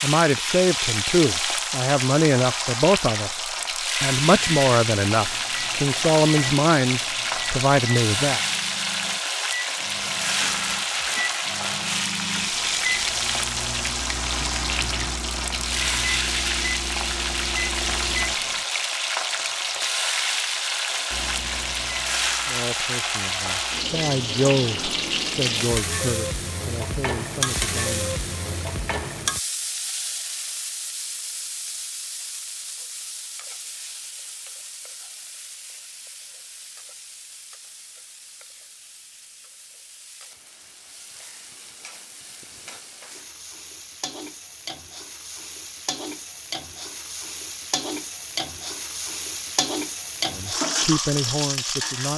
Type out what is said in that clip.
I might have saved him, too. I have money enough for both of us, and much more than enough. King Solomon's mines provided me with that. By Jove, said George Curtis, and I showed him some of the diamonds. Keep any horns which are not